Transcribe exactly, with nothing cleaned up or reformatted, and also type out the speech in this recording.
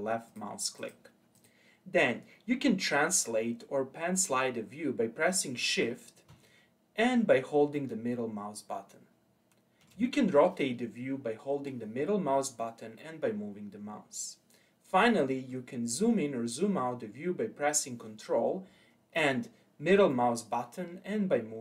left mouse click. Then you can translate or pan slide a view by pressing Shift and by holding the middle mouse button. You can rotate the view by holding the middle mouse button and by moving the mouse. Finally, you can zoom in or zoom out the view by pressing Control and middle mouse button and by moving